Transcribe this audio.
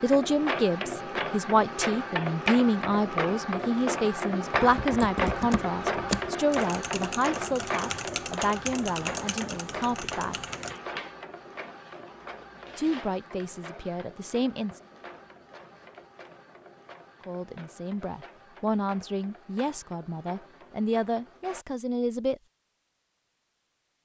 Little Jim Gibbs, his white teeth and gleaming eyeballs making his face seem as black as night by contrast, strode out with a high silk hat, a baggy umbrella, and an old carpet bag. 2 bright faces appeared at the same instant, called in the same breath, one answering, "Yes, godmother," and the other, "Yes, Cousin Elizabeth."